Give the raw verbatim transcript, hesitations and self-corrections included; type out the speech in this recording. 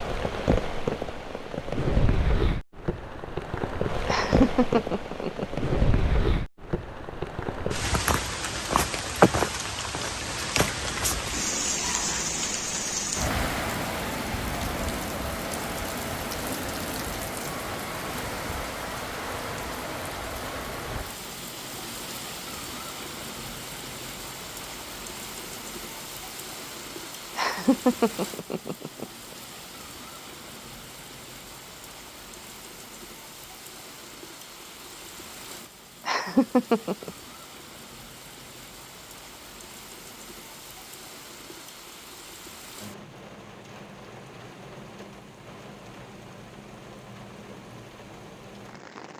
(no speech)